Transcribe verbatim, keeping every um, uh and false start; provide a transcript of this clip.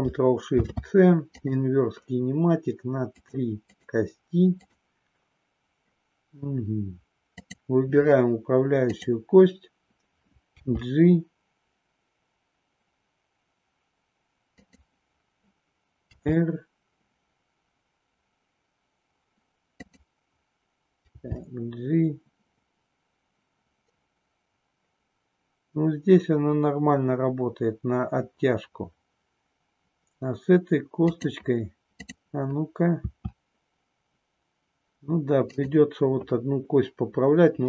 Ctrl-Shift-C, инверс кинематик на три кости. Угу. Выбираем управляющую кость G, R, G. Ну, здесь она нормально работает на оттяжку. А с этой косточкой, а ну-ка, ну да, придется вот одну кость поправлять.